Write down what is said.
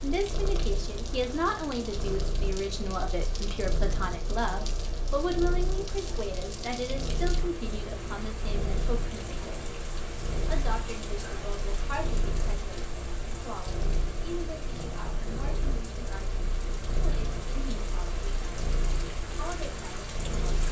In this communication, he is not only deduced the original of it from pure platonic love, but would willingly persuade us that it is still continued upon the same mental principles; a doctrine which the world will hardly be prejudices to swallow, even if we should offer more convincing arguments for its inconsolable truth. However private and remote